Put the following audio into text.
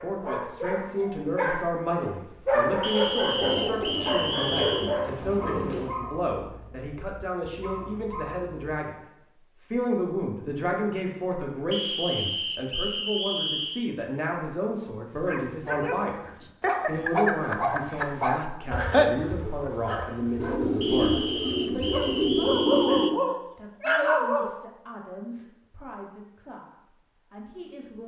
Forthwith, strength seemed to nerve Tsar mightily, and lifting his sword, he struck the shield with the knife, and so vicious was the blow that he cut down the shield even to the head of the dragon. Feeling the wound, the dragon gave forth a great flame, and Percival wondered to see that now his own sword burned as if on fire. In a little while, he saw a vast castle reared upon a rock in the midst of the forest. Mr. Adams' private club, and he is